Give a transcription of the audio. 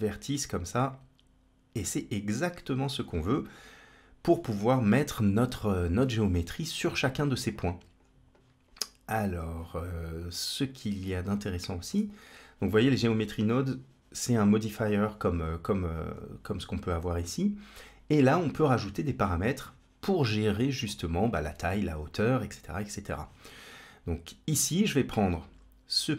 vertices comme ça. Et c'est exactement ce qu'on veut pour pouvoir mettre notre géométrie sur chacun de ces points. Alors, ce qu'il y a d'intéressant aussi, donc vous voyez les Geometry Nodes, c'est un modifier comme ce qu'on peut avoir ici. Et là, on peut rajouter des paramètres pour gérer justement la taille, la hauteur, etc., etc. Donc ici, je vais prendre ce